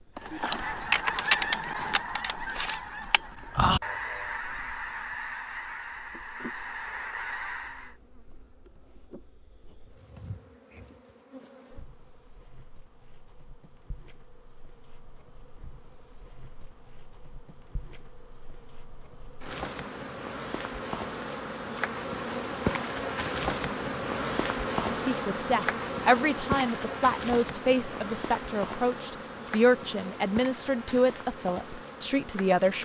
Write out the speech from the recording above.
With death. Every time that the flat-nosed face of the spectre approached, the urchin administered to it a fillip. Street to the other,